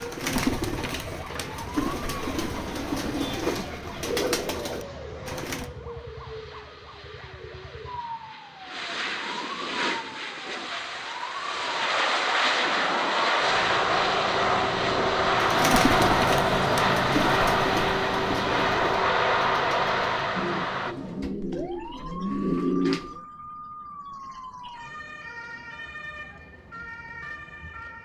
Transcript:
(no speech)